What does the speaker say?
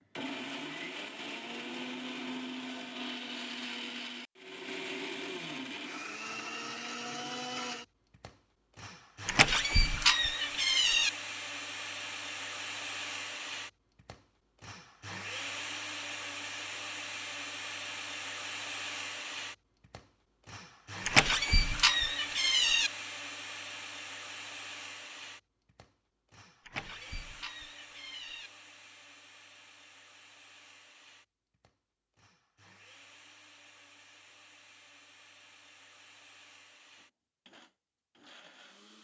(no speech)